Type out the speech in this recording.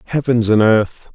heavens and earth.